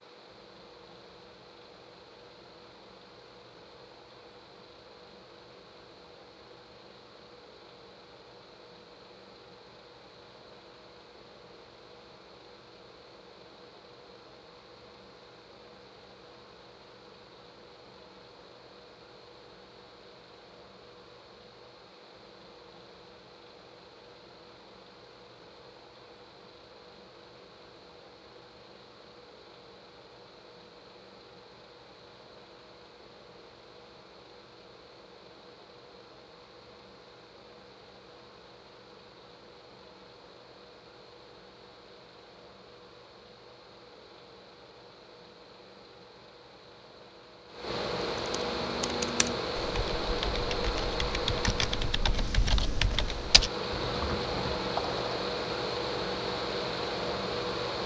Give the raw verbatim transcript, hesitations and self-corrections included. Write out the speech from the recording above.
(no speech)